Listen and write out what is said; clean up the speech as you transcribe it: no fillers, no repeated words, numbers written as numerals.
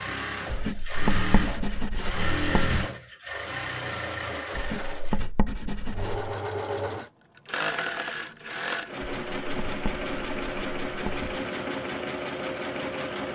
(no speech)